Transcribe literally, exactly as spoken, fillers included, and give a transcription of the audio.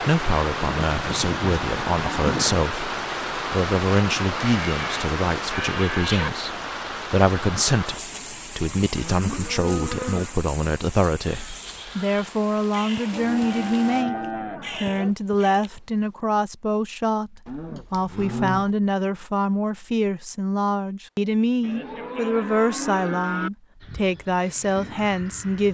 No power upon earth is so worthy of honor for itself, or of reverential obedience to the rights which it represents, that I would consent to admit its uncontrolled and all-predominant authority. Therefore a longer journey did we make. Turned to the left in a crossbow shot. Off we found another far more fierce and large. Be to me, for the reverse I long. Take thyself hence, and give